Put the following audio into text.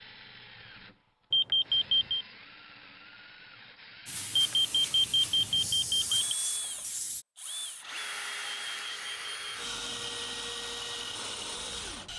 (no speech)